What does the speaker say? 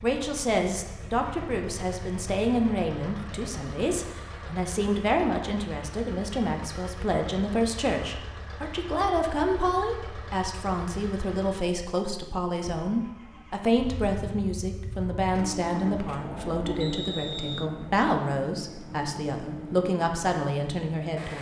Rachel says Dr. Bruce has been staying in Raymond 2 Sundays and has seemed very much interested in Mr. Maxwell's pledge in the First Church. "Aren't you glad I've come, Polly?" asked Phronsie, with her little face close to Polly's own. A faint breath of music from the bandstand in the park floated into the rectangle. "Now, Rose?" asked the other, looking up suddenly and turning her head toward